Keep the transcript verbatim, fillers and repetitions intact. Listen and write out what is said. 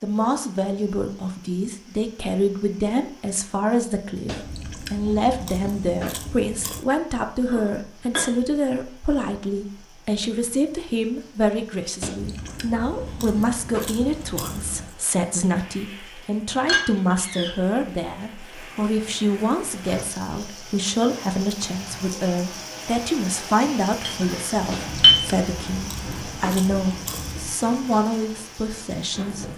The most valuable of these they carried with them as far as the cliff and left them there. Prince went up to her and saluted her politely, and she received him very graciously. "Now we must go in at once," said Snati, and tried to master her there, for if she once gets out, we shall have no chance with her. "That you must find out for yourself," said the king. "I don't know. Some one of its possessions